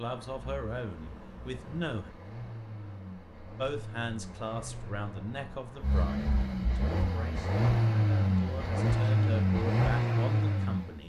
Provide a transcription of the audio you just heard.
gloves of her own, with no both hands clasped round the neck of the bride, to embrace her, and Dora has turned her broad back on the company